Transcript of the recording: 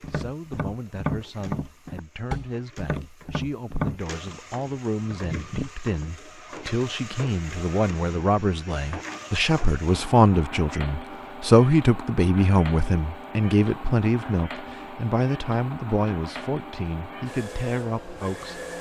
So the moment that her son had turned his back, she opened the doors of all the rooms and peeped in, till she came to the one where the robbers lay. The shepherd was fond of children, so he took the baby home with him, and gave it plenty of milk, and by the time the boy was 14, he could tear up oaks,